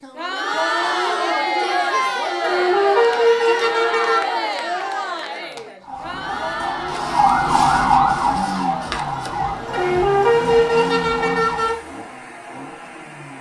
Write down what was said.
(no speech)